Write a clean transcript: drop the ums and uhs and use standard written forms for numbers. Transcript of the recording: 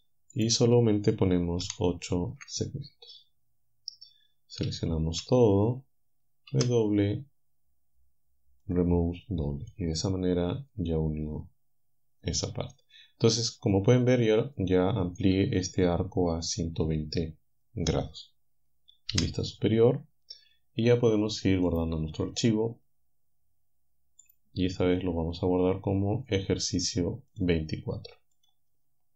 y solamente ponemos 8 segmentos. Seleccionamos todo, W, remove doble, y de esa manera ya unió esa parte. Entonces, como pueden ver, ya amplié este arco a 120 grados. Vista superior, y ya podemos seguir guardando nuestro archivo, y esta vez lo vamos a guardar como ejercicio 24.